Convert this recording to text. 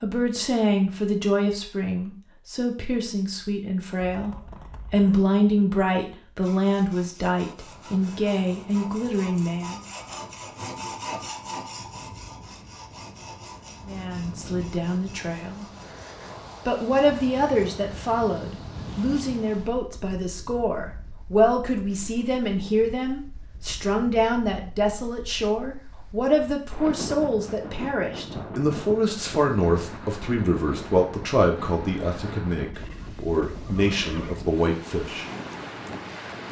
A bird sang for the joy of spring, so piercing sweet and frail, and blinding bright the land was dight in gay and glittering man. Man slid down the trail. But what of the others that followed, losing their boats by the score? Well could we see them and hear them, strung down that desolate shore? What of the poor souls that perished? In the forests far north of 3 Rivers dwelt the tribe called the Atikamekw, or Nation of the White Fish.